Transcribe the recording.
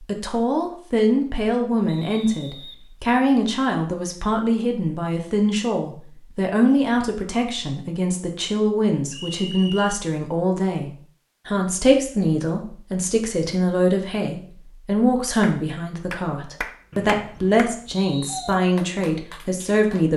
A tall, thin, pale woman entered, carrying a child that was partly hidden by a thin shawl, their only outer protection against the chill winds which had been blustering all day. Hans takes the needle and sticks it in a load of hay and walks home behind the cart. But that blessed Jane's spying trade has served me the